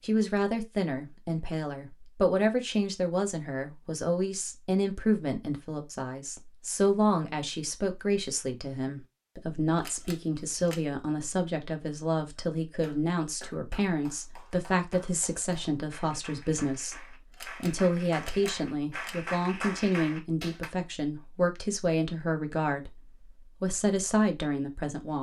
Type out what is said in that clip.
She was rather thinner and paler, but whatever change there was in her was always an improvement in Philip's eyes, so long as she spoke graciously to him. Of not speaking to Sylvia on the subject of his love till he could announce to her parents the fact of his succession to Foster's business, until he had patiently, with long continuing and deep affection, worked his way into her regard, was set aside during the present walk.